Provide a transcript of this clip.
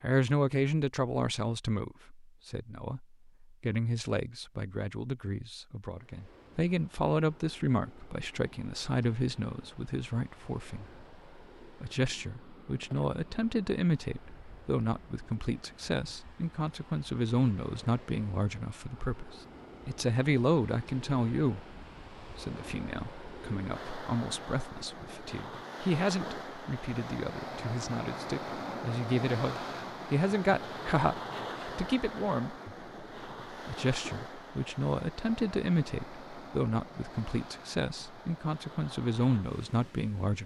"There's no occasion to trouble ourselves to move," said Noah, getting his legs by gradual degrees abroad again. Fagin followed up this remark by striking the side of his nose with his right forefinger, a gesture which Noah attempted to imitate, though not with complete success, in consequence of his own nose not being large enough for the purpose. "It's a heavy load, I can tell you," said the female, coming up almost breathless with fatigue. "He hasn't," repeated the other to his knotted stick, as he gave it a hug. "He hasn't got, to keep it warm." A gesture which Noah attempted to imitate, though not with complete success, in consequence of his own nose not being large enough